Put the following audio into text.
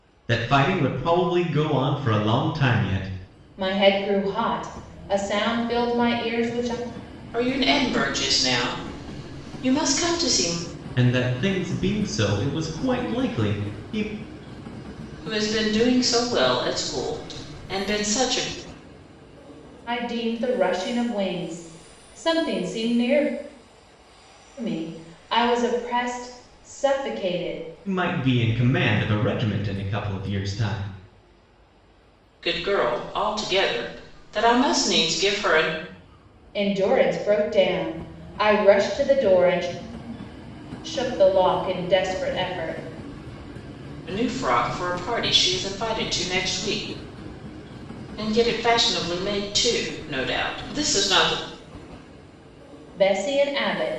that fighting would probably go on for a long time yet. My head grew hot. A sound filled my ears which I... Are you in Edinburgh just now? You must come to see me. And that things being so, it was quite likely he... Who has been doing so well at school, and been such a... I deemed the rushing of wings. Something seemed near me. I was oppressed, suffocated. You might be in command of a regiment in a couple of years' time. Good girl, altogether, that I must needs give her an... Endurance broke down. I rushed to the door and shook the lock in desperate effort. A new frock for a party she is invited to next week. And get it fashionably made too, no doubt. This is not the... Bessie and Abbott